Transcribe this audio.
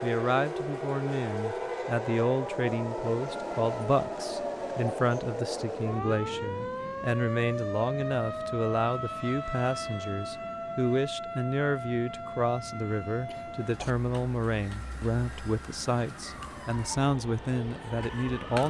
We arrived before noon at the old trading post called Buck's in front of the Stickeen Glacier, and remained long enough to allow the few passengers who wished a nearer view to cross the river to the terminal moraine, wrapped with the sights and the sounds within that it needed all